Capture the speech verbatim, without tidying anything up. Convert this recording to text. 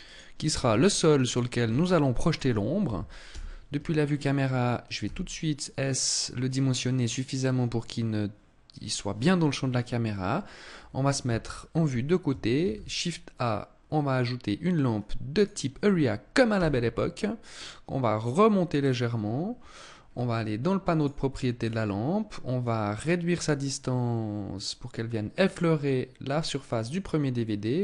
qui sera le sol sur lequel nous allons projeter l'ombre. Depuis la vue caméra, je vais tout de suite S le dimensionner suffisamment pour qu'il ne, il soit bien dans le champ de la caméra. On va se mettre en vue de côté, Shift A, on va ajouter une lampe de type Area comme à la belle époque. On va remonter légèrement. On va aller dans le panneau de propriété de la lampe, on va réduire sa distance pour qu'elle vienne effleurer la surface du premier D V D.